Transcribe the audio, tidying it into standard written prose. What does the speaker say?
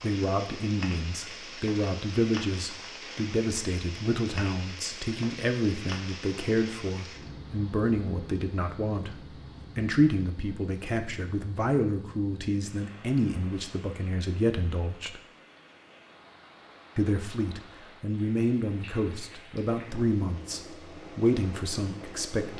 They robbed Indians. They robbed villages. They devastated little towns, taking everything that they cared for and burning what they did not want, and treating the people they captured with viler cruelties than any in which the buccaneers had yet indulged. To their fleet, and remained on the coast about 3 months, waiting for some expected